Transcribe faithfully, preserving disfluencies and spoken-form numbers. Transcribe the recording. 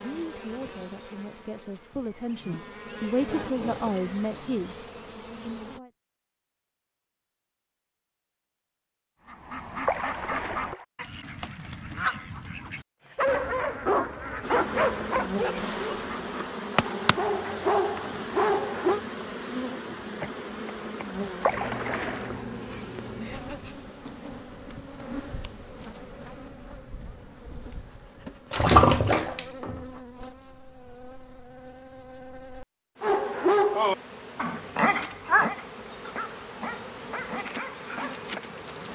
Knowing Kyoto that could not get her full attention, he waited till her eyes met his. Quite